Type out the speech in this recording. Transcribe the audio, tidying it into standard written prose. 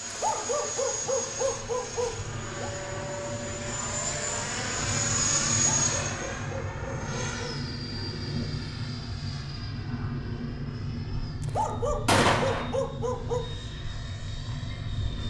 (no speech)